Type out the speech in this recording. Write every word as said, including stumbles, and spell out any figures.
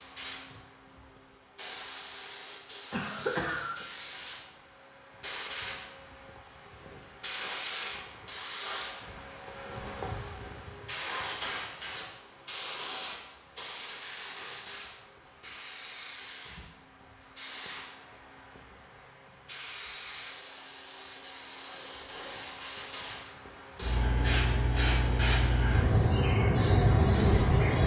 (no speech)